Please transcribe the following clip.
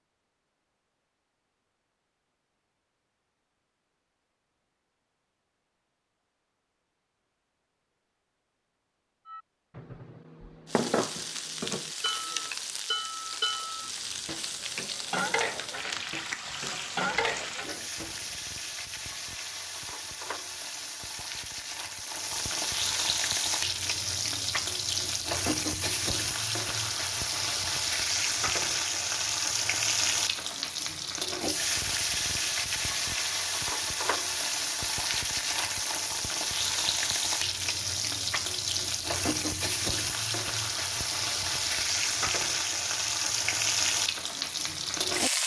(no speech)